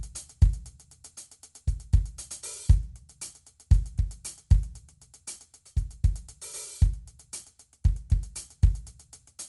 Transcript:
(no speech)